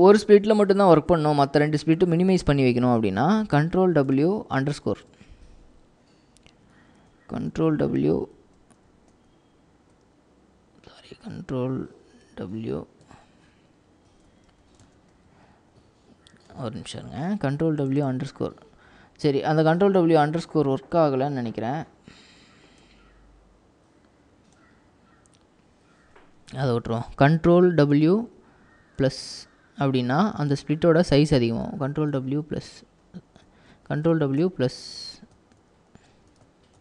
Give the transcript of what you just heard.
ஒரு ஸ்ப்ளிட்டில் மட்டும்தான் ஒர்க் பண்ணணும், மற்ற 2 ஸ்ப்ளிட்டும் மினிமைஸ் பண்ணி வைக்கணும் அப்படின்னா கண்ட்ரோல் W _ கண்ட்ரோல் W ஒரு நிமிஷம் இருங்க. கண்ட்ரோல் W _ சரி, அந்த கண்ட்ரோல் W _ ஒர்க் ஆகலைன்னு நினைக்கிறேன். அதை விட்டுருவோம். கண்ட்ரோல் W + அப்படின்னா அந்த ஸ்ப்ளிட்டோட சைஸ் அதிகமாகும். Control W +